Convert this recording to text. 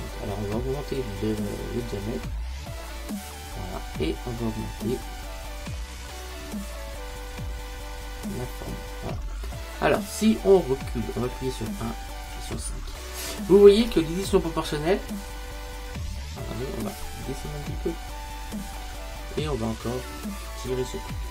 Alors on va augmenter le diamètre. Voilà, et on va augmenter la forme. Voilà. Alors si on recule, on va appuyer sur 1 et sur 5. Vous voyez que l'édition proportionnelle, on va descendre un petit peu et on va encore tirer ce coup.